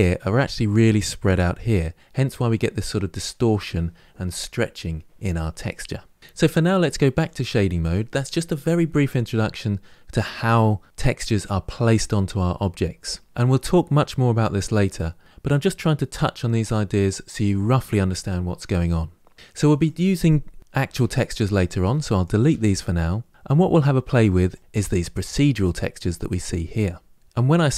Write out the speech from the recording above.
here are actually really spread out here, hence why we get this sort of distortion and stretching in our texture. So for now, let's go back to shading mode. That's just a very brief introduction to how textures are placed onto our objects. And we'll talk much more about this later, but I'm just trying to touch on these ideas so you roughly understand what's going on. So we'll be using actual textures later on, so I'll delete these for now. And what we'll have a play with is these procedural textures that we see here. And when I